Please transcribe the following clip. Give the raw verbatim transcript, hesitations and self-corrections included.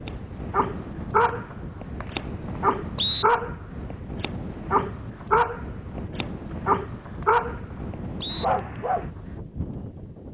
(no speech)